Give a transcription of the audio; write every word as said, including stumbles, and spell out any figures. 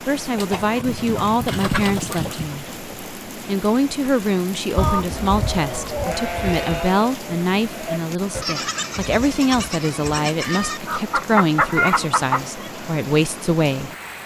First I will divide with you all that my parents left me. And going to her room, she opened a small chest and took from it a bell, a knife, and a little stick. Like everything else that is alive, it must be kept growing through exercise, or it wastes away.